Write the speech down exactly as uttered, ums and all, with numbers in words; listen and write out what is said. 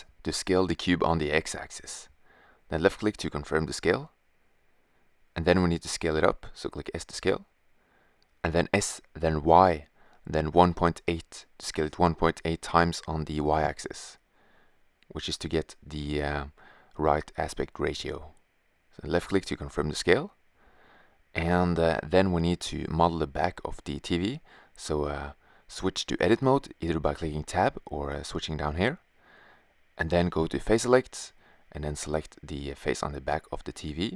left to scale the cube on the x-axis. Then left click to confirm the scale. And then we need to scale it up, so click S to scale. And then S, then Y, then one point eight to scale it one point eight times on the y-axis, which is to get the uh, right aspect ratio. So left click to confirm the scale. And uh, then we need to model the back of the T V. So uh, switch to edit mode, either by clicking tab or uh, switching down here. And then go to face select, and then select the face on the back of the T V.